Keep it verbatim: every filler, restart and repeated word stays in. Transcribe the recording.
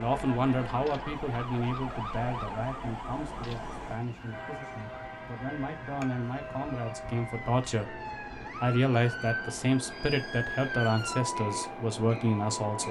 I often wondered how our people had been able to bear the rack and thumbs grip of Spanish Inquisition. But when my turn and my comrades came for torture, I realized that the same spirit that helped our ancestors was working in us also.